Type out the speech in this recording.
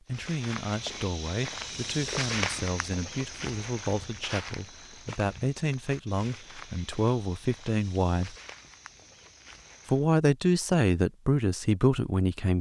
Entering an arched doorway, the two found themselves in a beautiful little vaulted chapel, about 18 feet long and 12 or 15 wide. For why, they do say that Brutus he built it when he came